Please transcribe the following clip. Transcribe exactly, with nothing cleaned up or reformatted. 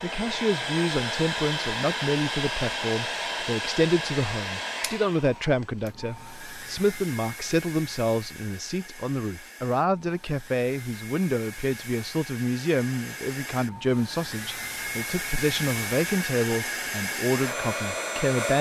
The cashier's views on temperance are not merely for the platform, they're extended to the home. Get on with that tram conductor. Smith and Mark settled themselves in a seat on the roof. Arrived at a cafe whose window appeared to be a sort of museum with every kind of German sausage, they took possession of a vacant table and ordered coffee. Came a